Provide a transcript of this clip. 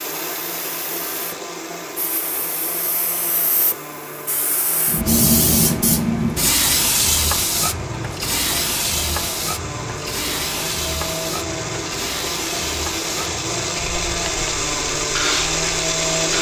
(no speech)